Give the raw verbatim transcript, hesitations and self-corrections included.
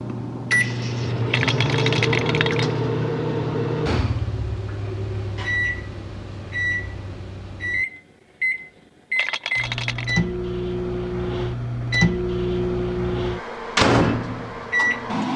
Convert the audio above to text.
(no speech)